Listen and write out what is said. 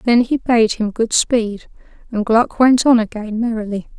Then he bade him good speed, and Gluck went on again merrily.